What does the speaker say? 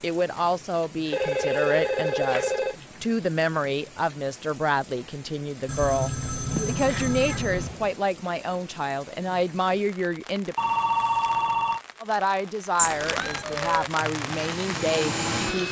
It would also be considerate and just to the memory of Mr. Bradley," continued the girl, "because your nature is quite like my own, child, and I admire your independence. All that I desire is to have my remaining days